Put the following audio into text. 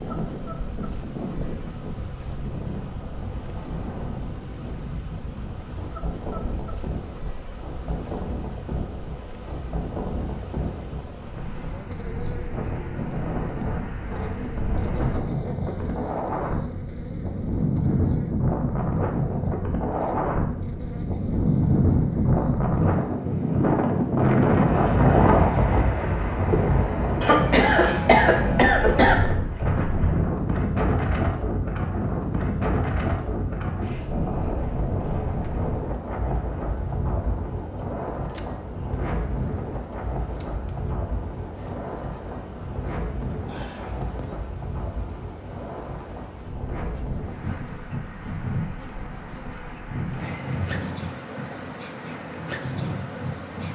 (no speech)